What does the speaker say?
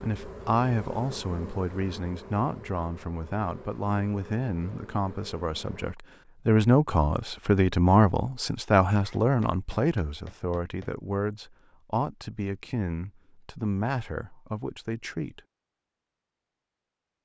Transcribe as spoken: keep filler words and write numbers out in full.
And if I have also employed reasonings not drawn from without, but lying within the compass of our subject, there is no cause for thee to marvel, since thou hast learned on Plato's authority that words ought to be akin to the matter of which they treat.